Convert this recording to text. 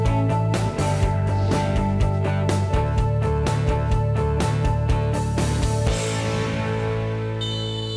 (no speech)